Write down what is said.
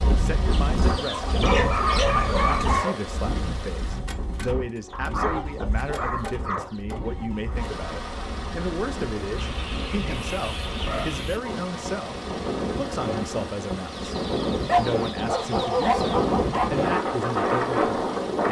Set your minds at rest, gentlemen. I am not to see this slap in the face, though it is absolutely a matter of indifference to me what you may think about it. And the worst of it is, he himself, his very own self, looks on himself as a mouse. No one asks him to do so, and that is an important point.